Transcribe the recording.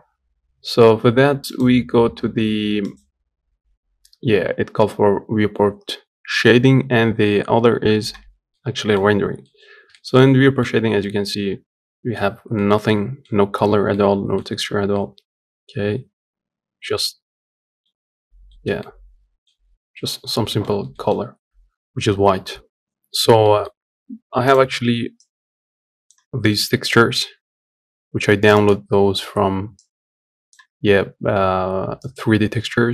So for that, we go to the, it calls for viewport shading, and the other is actually rendering. So in the viewport shading, as you can see, we have nothing, no color at all, no texture at all. Okay, just some simple color, which is white. So I have actually these textures, which I download those from 3D textures.